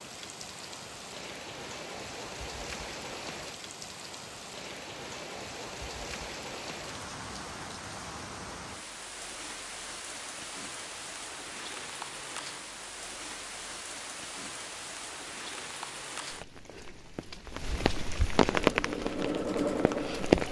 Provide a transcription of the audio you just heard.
(no speech)